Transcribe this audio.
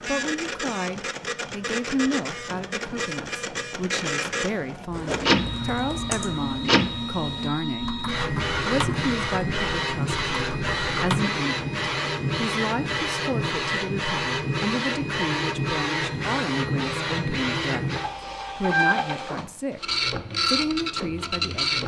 But when he cried, they gave him milk out of the coconuts, which he was very fond of. Charles Evremond, called Darnay, was accused by the public prosecutor as an immigrant, whose life was forfeit to the Republic under the decree which banished all immigrants on pain of death, who had not yet got sick, sitting in the trees by the edge of